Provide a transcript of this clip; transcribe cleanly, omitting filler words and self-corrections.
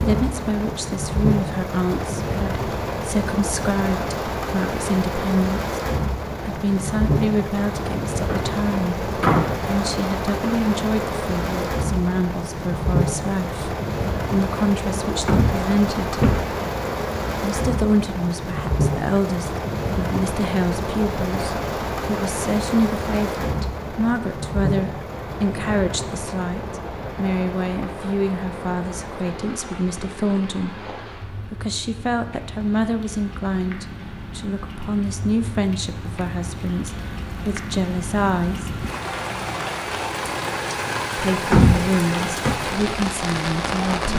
limits by which this rule of her aunt's had circumscribed Mark's independence had been sadly rebelled against at the time, and she had doubly enjoyed the free walks and rambles of her forest life, and the contrast which they presented. Mr. Thornton was perhaps the eldest of Mr. Hale's pupils, who was certainly the favourite. Margaret rather encouraged the slight, merry way of viewing her father's acquaintance with Mr. Thornton, because she felt that her mother was inclined to look upon this new friendship of her husband's with jealous eyes. Playful winds, reconciling to